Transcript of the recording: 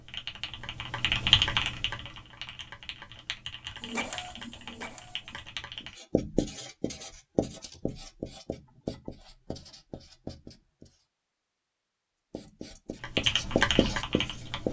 (no speech)